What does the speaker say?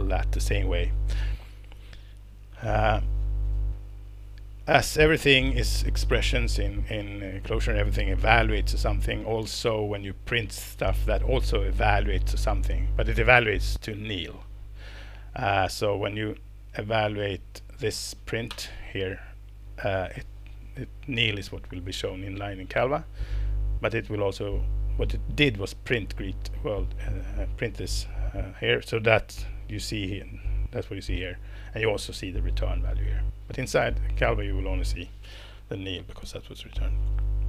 that the same way. As everything is expressions in Clojure, everything evaluates to something. Also, when you print stuff, that also evaluates to something, but it evaluates to nil. So when you evaluate this print here, nil is what will be shown in line in Calva, but it will also, what it did was print greet world, print this here, so that you see here, that's what you see here, and you also see the return value here. But inside Calva you will only see the nil because that's what's returned.